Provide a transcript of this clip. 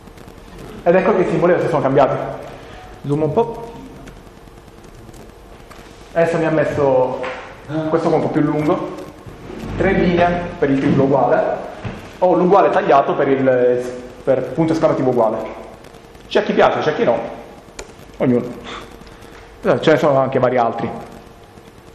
Ed ecco che i simboli adesso sono cambiati. Zoom un po'. Adesso mi ha messo questo un po' più lungo, 3 linee per il triplo uguale, o l'uguale tagliato per punto esclamativo uguale. C'è a chi piace, c'è a chi no, ognuno. Ce ne sono anche vari altri.